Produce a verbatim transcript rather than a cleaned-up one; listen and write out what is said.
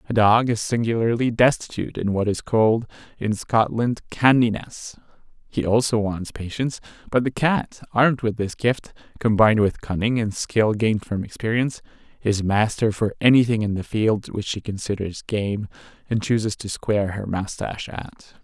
A dog is singularly destitute in what is called, in Scotland, candiness. He also wants patience, but the cat, armed with this gift, combined with cunning and skill gained from experience, is master for anything in the field which she considers game and chooses to square her moustache at.